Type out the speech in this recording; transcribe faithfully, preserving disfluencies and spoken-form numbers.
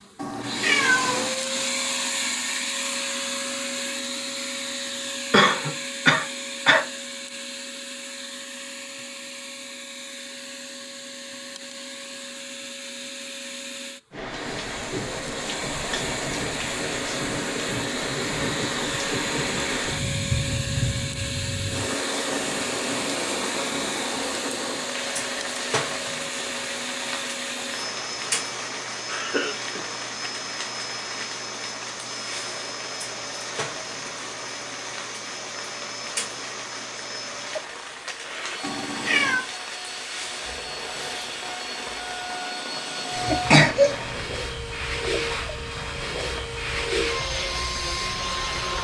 (no speech)